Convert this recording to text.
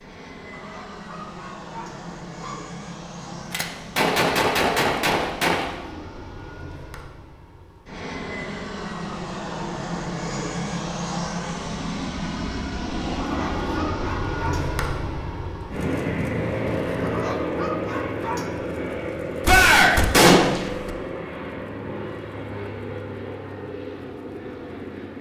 (no speech)